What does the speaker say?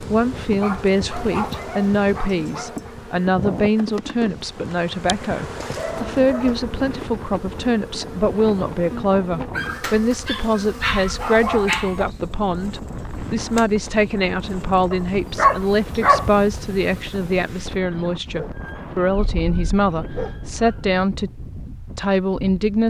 One field bears wheat and no peas, another beans or turnips but no tobacco. A third gives a plentiful crop of turnips but will not bear clover. When this deposit has gradually filled up the pond, this mud is taken out and piled in heaps and left exposed to the action of the atmosphere and moisture. Borelli and his mother sat down to table indignant